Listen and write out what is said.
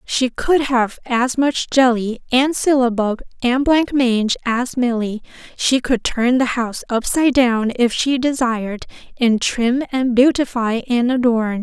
She could have as much jelly and syllabub and blancmange as Millie. She could turn the house upside down if she desired, and trim and beautify and adorn.